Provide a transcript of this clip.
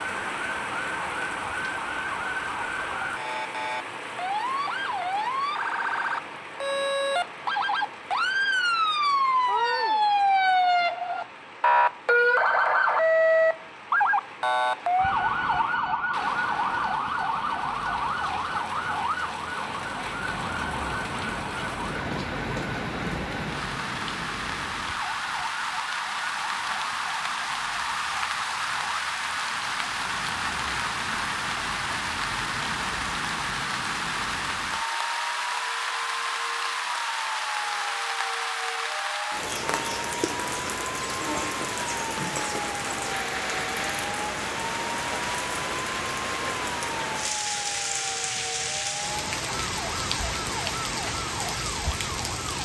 (no speech)